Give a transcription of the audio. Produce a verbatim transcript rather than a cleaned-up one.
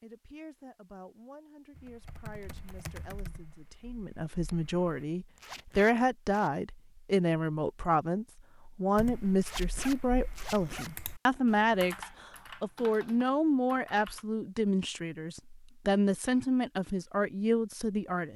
It appears that about one hundred years prior to Mister Ellison's attainment of his majority, there had died, in a remote province, one Mister Seabright Ellison. Mathematics afford no more absolute demonstrators than the sentiment of his art yields to the artist.